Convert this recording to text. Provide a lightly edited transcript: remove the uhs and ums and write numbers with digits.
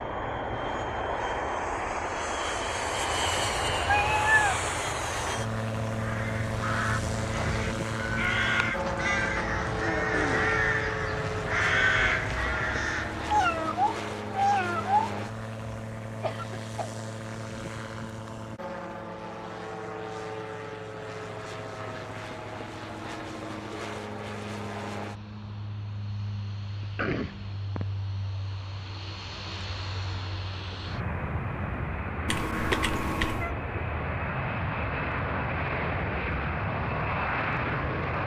(no speech)